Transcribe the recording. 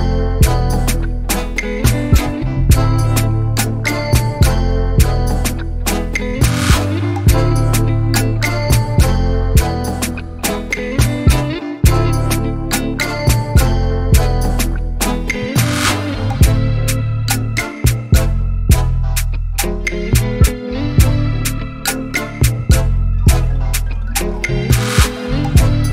(no speech)